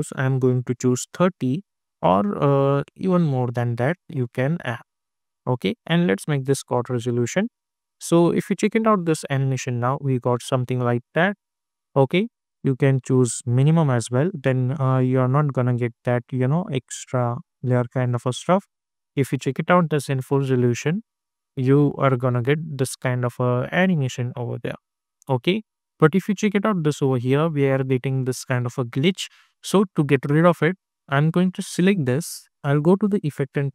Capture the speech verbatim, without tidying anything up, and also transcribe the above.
I am going to choose thirty, or uh, even more than that you can add. Okay, and let's make this quad resolution. So if you check it out this animation now, we got something like that. Okay, you can choose minimum as well, then uh, you are not gonna get that, you know, extra layer kind of a stuff. If you check it out this in full resolution, you are gonna get this kind of a animation over there. Okay, but if you check it out this over here, we are getting this kind of a glitch. So to get rid of it, I'm going to select this. I'll go to the effect and